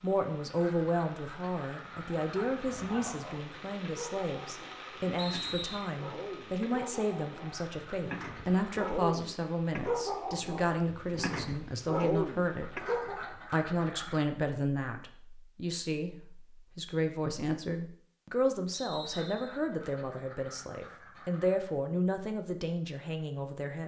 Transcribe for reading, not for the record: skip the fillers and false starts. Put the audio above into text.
Morton was overwhelmed with horror at the idea of his nieces being claimed as slaves, and asked for time, that he might save them from such a fate. And after a pause of several minutes, disregarding the criticism as though he had not heard it, "I cannot explain it better than that. You see," his grave voice answered. Girls themselves had never heard that their mother had been a slave, and therefore knew nothing of the danger hanging over their heads.